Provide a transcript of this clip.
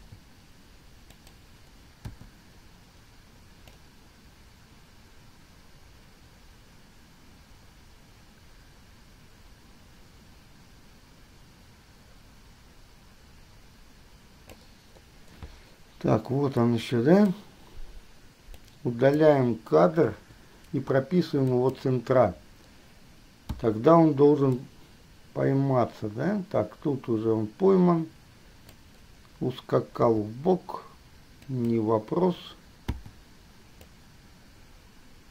Так, вот он еще, да? Удаляем кадр и прописываем его центра. Тогда он должен пойматься, да? Так, тут уже он пойман. Ускакал в бок. Не вопрос.